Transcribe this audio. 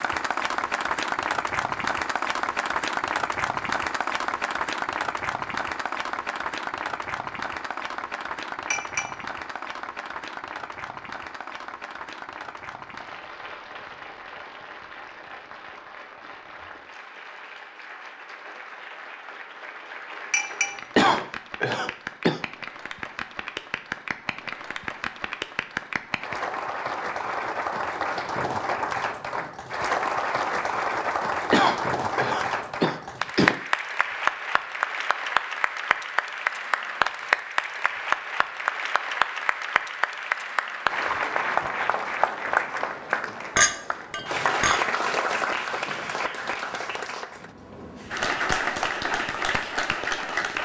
(no speech)